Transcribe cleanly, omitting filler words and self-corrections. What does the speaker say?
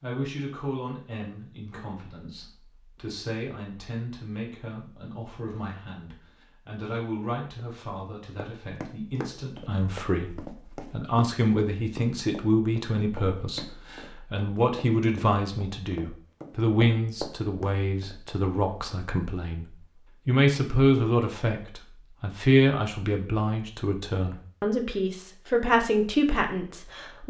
I wish you to call on M in confidence, to say I intend to make her an offer of my hand, and that I will write to her father to that effect the instant I am free, and ask him whether he thinks it will be to any purpose, and what he would advise me to do. To the winds, to the waves, to the rocks I complain. You may suppose with what effect. I fear I shall be obliged to return. £1 apiece for passing 2 patents,